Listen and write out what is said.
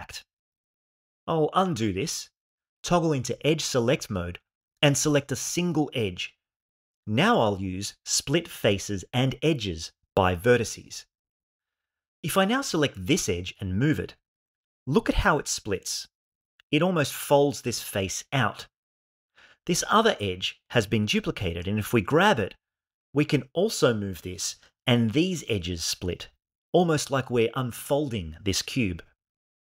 I'll undo this, toggle into Edge Select mode, and select a single edge. Now I'll use Split Faces and Edges by Vertices. If I now select this edge and move it, look at how it splits. It almost folds this face out. This other edge has been duplicated, and if we grab it, we can also move this, and these edges split, almost like we're unfolding this cube.